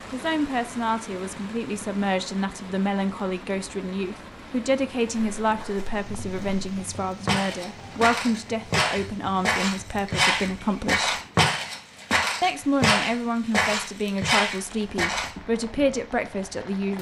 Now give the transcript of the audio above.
His own personality was completely submerged in that of the melancholy, ghost-ridden youth, who, dedicating his life to the purpose of avenging his father's murder, welcomed death with open arms when his purpose had been accomplished. Next morning, everyone confessed to being a trifle sleepy, but appeared at breakfast at the usual